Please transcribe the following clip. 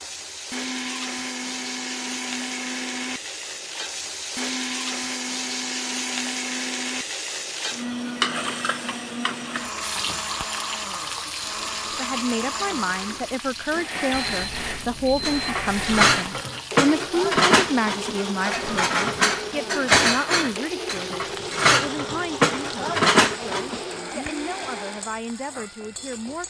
Had made up my mind that if her courage failed her, the whole thing should come to nothing. When the queen-hearted majesty of my proposal, he at first not only ridiculed it, but was inclined to eat her, yet in no other have I endeavored to appear more